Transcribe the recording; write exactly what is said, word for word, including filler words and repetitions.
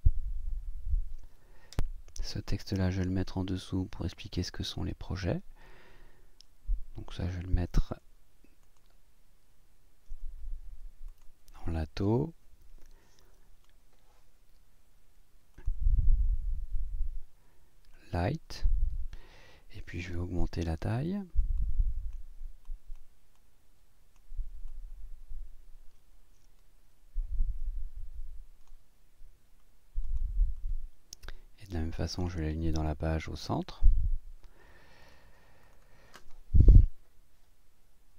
Ce texte-là, je vais le mettre en dessous pour expliquer ce que sont les projets. Donc ça, je vais le mettre en lato. Light. Et puis je vais augmenter la taille. De la même façon, je vais l'aligner dans la page au centre.